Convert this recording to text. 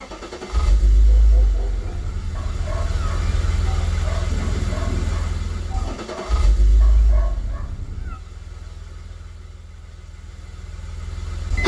(no speech)